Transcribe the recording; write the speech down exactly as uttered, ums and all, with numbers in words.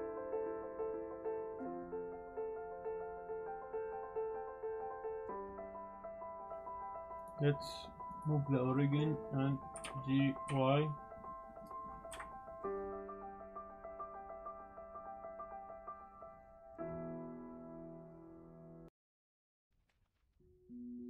Let's move the origin and G Y.